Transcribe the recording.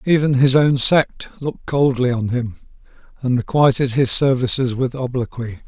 Even his own sect looked coldly on him, and requited his services with obloquy.